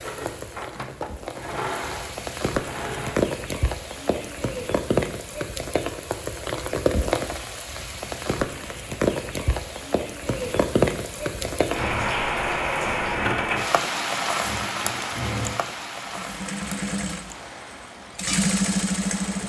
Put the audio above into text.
(no speech)